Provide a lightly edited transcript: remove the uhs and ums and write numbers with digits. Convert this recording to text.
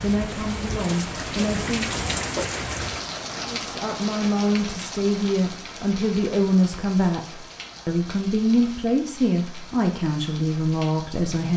When I come along and I think it's up my mind to stay here until the owners come back. Very convenient place here, I casually remarked as I